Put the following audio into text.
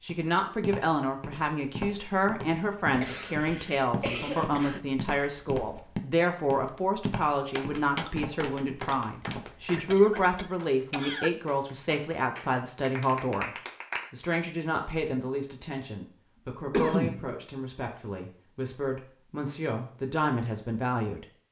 She could not forgive Eleanor for having accused her and her friends of carrying tales for almost the entire school. Therefore, a forced apology would not appease her wounded pride. She drew a breath of relief when the 8 girls were safely outside the study hall door. The stranger did not pay them the least attention, but Coeur Volet approached him respectfully, whispered, "Monsieur, the diamond has been valued."